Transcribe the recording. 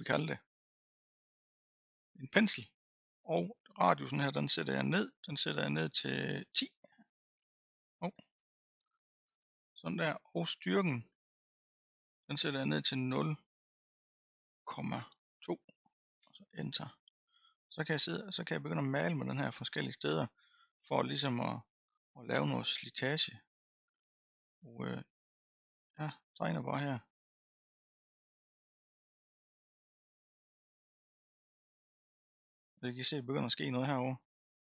vi kalde det, en pensel, og radiusen her, den sætter jeg ned til 10. Sådan der, og styrken, den sætter jeg ned til 0,2, og så enter. Så kan jeg begynde at male med den her forskellige steder, for ligesom at lave noget slitage. Og jeg tegner bare her. Det kan I se, at der begynder at ske noget herovre.